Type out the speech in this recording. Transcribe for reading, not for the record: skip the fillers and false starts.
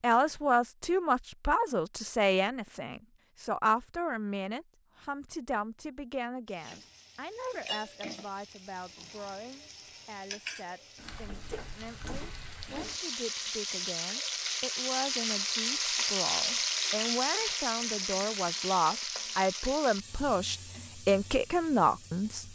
Alice was too much puzzled to say anything, so after a minute Humpty Dumpty began again. "I never asked advice about drawing," Alice said indignantly. When she did speak again, it was in a deep growl. "And when I found the door was locked, I pulled and pushed and kicked and knocked.